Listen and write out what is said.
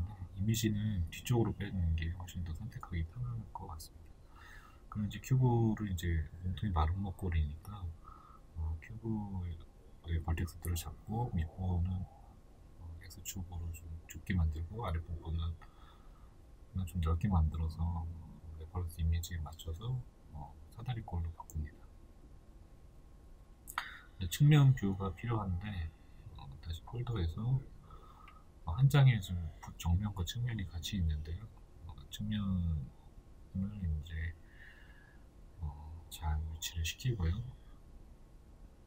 이미지는 뒤쪽으로 빼는 게 훨씬 더 선택하기 편할 것 같습니다. 그럼 이제 큐브를 이제 몸통이 마른 목걸이니까 큐브의 벌텍스들을 잡고 밑부분은 X축으로 좀 좁게 만들고 아랫부분은 좀 넓게 만들어서 레퍼런스 이미지에 맞춰서 사다리꼴로 바꿉니다. 측면 뷰가 필요한데 다시 폴더에서 한 장에 지금 정면과 측면이 같이 있는데요. 측면을 이제 잘 위치를 시키고요.